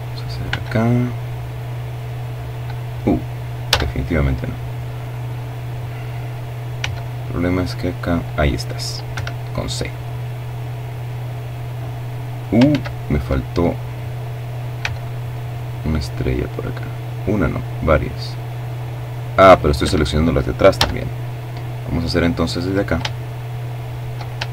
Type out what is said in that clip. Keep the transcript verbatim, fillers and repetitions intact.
Vamos a hacer acá. Uh, definitivamente no. El problema es que acá, ahí estás, con C. Uh, me faltó una estrella por acá. Una no, varias. Ah, pero estoy seleccionando las de atrás también. Vamos a hacer entonces desde acá